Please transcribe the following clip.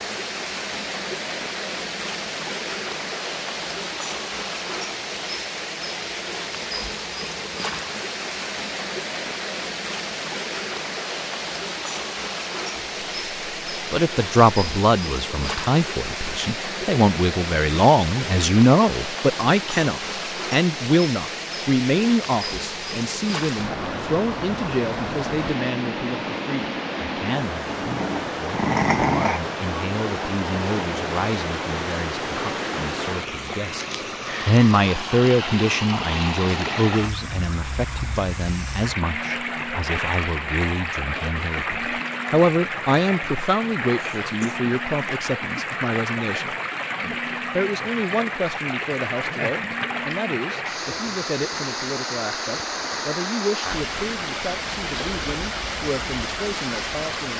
But if the drop of blood was from a typhoid patient, they won't wiggle very long, as you know. But I cannot, and will not, remain in office and see women thrown into jail because they demand their political freedom. I can, inhale the pleasing odors arising from the various concoctions served to the guests. And in my ethereal condition, I enjoy the odors and am affected by them as much as if I were really drinking the liquid. However, I am profoundly grateful to you for your prompt acceptance of my resignation. There is only one question before the House today, and that is, if you look at it from a political aspect, whether you wish to approve the practices of these women who have been disgracing their class